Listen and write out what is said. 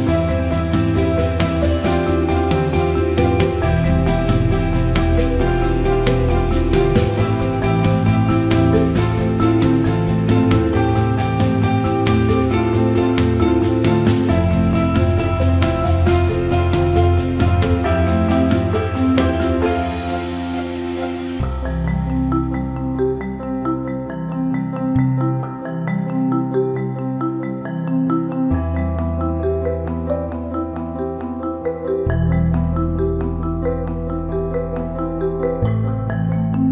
(no speech)